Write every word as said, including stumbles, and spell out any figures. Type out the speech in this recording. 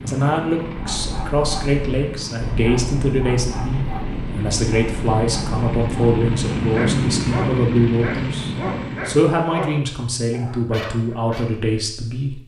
As a man looks across great lakes, I have gazed into the days to be, and as the great flies come upon four wings of wars in the scheme of the blue waters, so have my dreams come sailing two by two out of the days to be.